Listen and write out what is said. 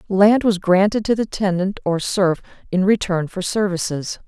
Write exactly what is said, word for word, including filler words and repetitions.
Land was granted to the tenant or serf in return for services.